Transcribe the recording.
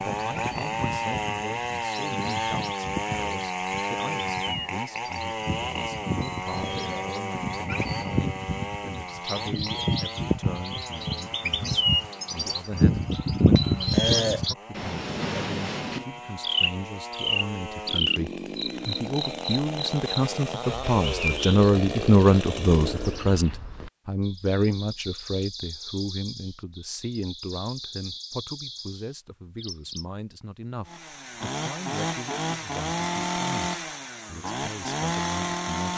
The type of myself growth can still mean balancing because the audience can basically embrace no problem going to be annoyed when the discovery at every turn is an increase. On the other hand, when humans Uh, always talk to people traveling or become strangers to our native country, the over-curious and the customers of the past are generally ignorant of those of the present. I'm very much afraid they threw him into the sea and drowned him, for to be possessed of a vigorous mind is not enough. A fine requisite is one to be kind, and its eyes don't allow us to